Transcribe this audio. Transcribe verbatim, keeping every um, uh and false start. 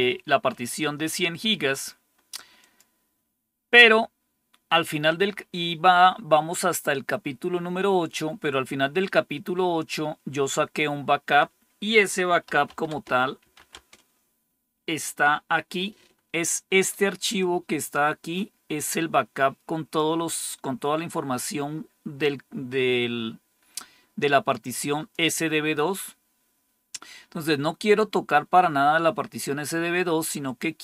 la partición de cien gigas, pero al final del y va, vamos hasta el capítulo número ocho, pero al final del capítulo ocho yo saqué un backup y ese backup como tal está aquí. Es este archivo que está aquí, es el backup con todos los con toda la información del, del de la partición S D B dos. Entonces no quiero tocar para nada la partición S D B dos, sino que